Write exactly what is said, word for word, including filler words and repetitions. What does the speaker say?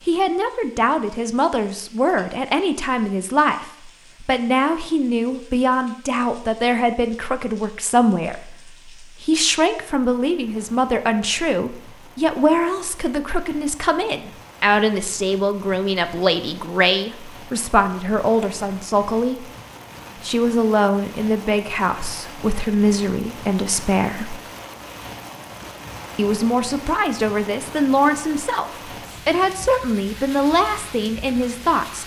He had never doubted his mother's word at any time in his life, but now he knew beyond doubt that there had been crooked work somewhere. He shrank from believing his mother untrue, yet where else could the crookedness come in? "Out in the stable grooming up Lady Grey," responded her older son sulkily. She was alone in the big house with her misery and despair. He was more surprised over this than Lawrence himself. It had certainly been the last thing in his thoughts